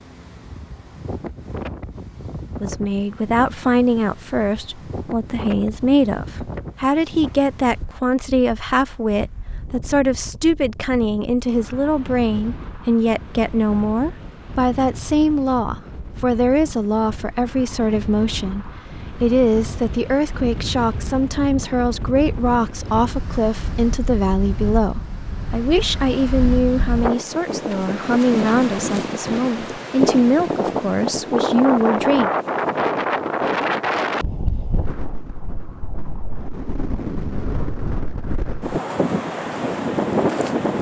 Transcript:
was made without finding out first what the hay is made of. How did he get that quantity of half-wit, that sort of stupid cunning into his little brain, and yet get no more? By that same law, for there is a law for every sort of motion. It is that the earthquake shock sometimes hurls great rocks off a cliff into the valley below. I wish I even knew how many sorts there are humming round us at this moment. Into milk, of course, which you would drink.